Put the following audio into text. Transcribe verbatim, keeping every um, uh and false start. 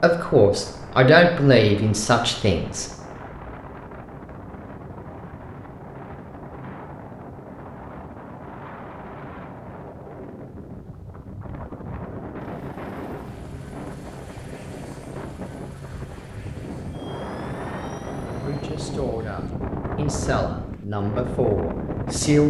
Of course, I don't believe in such things. Purchased order in cellar number four, sealed